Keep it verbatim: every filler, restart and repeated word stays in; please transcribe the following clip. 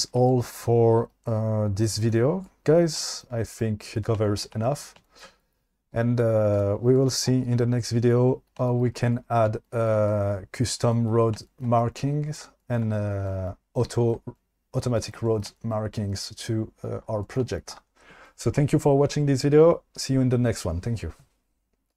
all for uh, this video, guys. I think it covers enough. And uh, we will see in the next video how we can add uh, custom road markings and uh, auto automatic road markings to uh, our project. So thank you for watching this video. See you in the next one. Thank you.